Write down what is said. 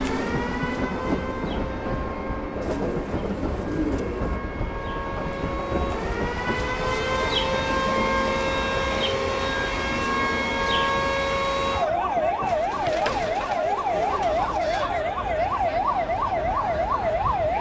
(no speech)